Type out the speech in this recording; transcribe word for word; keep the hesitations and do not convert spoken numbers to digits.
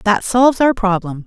That solves our problem.